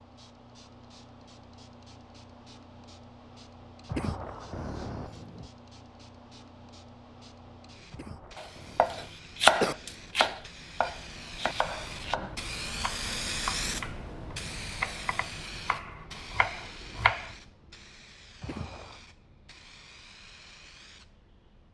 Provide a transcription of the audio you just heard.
(no speech)